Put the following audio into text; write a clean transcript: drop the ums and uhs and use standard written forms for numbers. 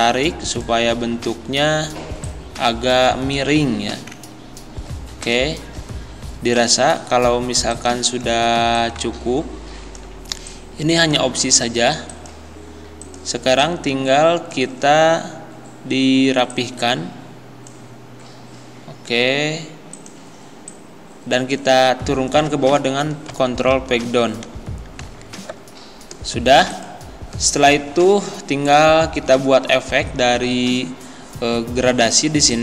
tarik supaya bentuknya agak miring ya. Oke, dirasa kalau misalkan sudah cukup, ini hanya opsi saja. Sekarang tinggal kita dirapihkan. Oke, dan kita turunkan ke bawah dengan Ctrl Peg Down. Sudah. Setelah itu tinggal kita buat efek dari gradasi di sini.